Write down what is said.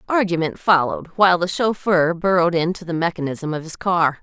Argument followed while the chauffeur burrowed into the mechanism of his car.